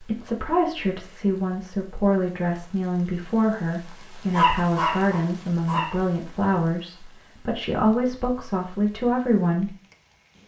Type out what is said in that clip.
It surprised her to see one so poorly dressed kneeling before her, in her palace gardens, among the brilliant flowers; but she always spoke softly to every one.